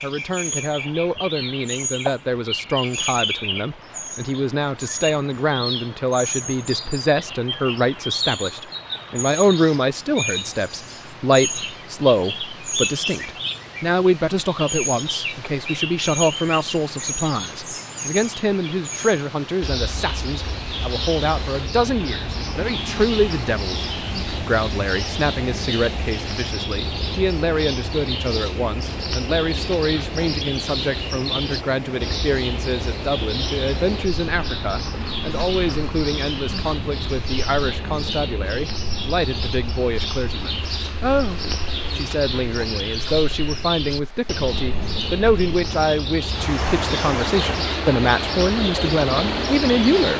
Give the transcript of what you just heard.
Her return could have no other meaning than that there was a strong tie between them, and he was now to stay on the ground until I should be dispossessed and her rights established. In my own room I still heard steps, light, slow, but distinct. Now we'd better stock up at once, in case we should be shut off from our source of supplies. As against him and his treasure hunters and assassins, I will hold out for 12 years. Very truly the devil, growled Larry, snapping his cigarette case viciously. He and Larry understood each other at once, and Larry's stories, ranging in subject from undergraduate experiences at Dublin to adventures in Africa, and always including endless conflicts with the Irish constabulary, delighted the big boyish clergyman. "Oh," she said lingeringly, as though she were finding with difficulty the note in which I wished to pitch the conversation. "Then a match for you, Mr. Glenarm, even in humor.